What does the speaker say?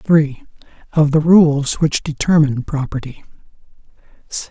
3. Of the rules which determine property.